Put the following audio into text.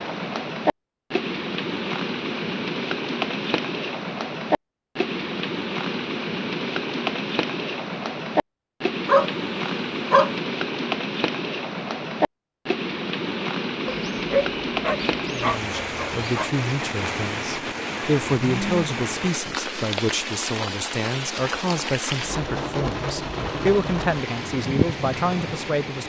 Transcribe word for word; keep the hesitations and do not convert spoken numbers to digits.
Of the true nature of things. Therefore the intelligible species, by which the soul understands, are caused by some separate forms. We will contend against these evils by trying to persuade the